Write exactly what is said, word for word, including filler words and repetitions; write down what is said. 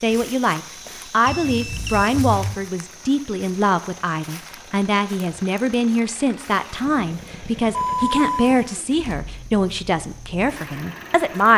Say what you like. I believe Brian Walford was deeply in love with Ida, and that he has never been here since that time because he can't bear to see her, knowing she doesn't care for him. Is it my